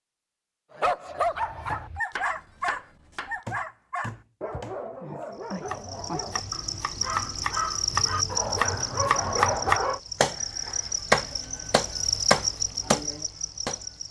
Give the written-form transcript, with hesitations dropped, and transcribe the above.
(no speech)